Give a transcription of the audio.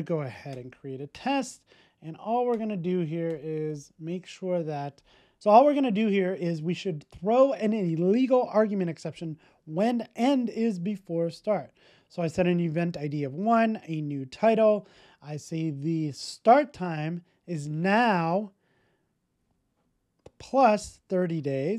Go ahead and create a test, and all we're going to do here is make sure that, we should throw an illegal argument exception when end is before start. So I set an event ID of 1, a new title. I say the start time is now plus 30 days.